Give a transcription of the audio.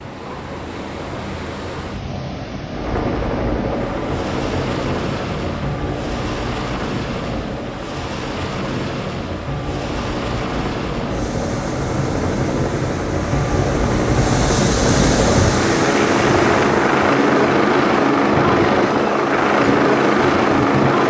(no speech)